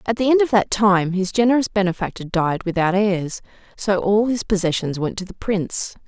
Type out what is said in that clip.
At the end of that time, his generous benefactor died without heirs, so all his possessions went to the prince.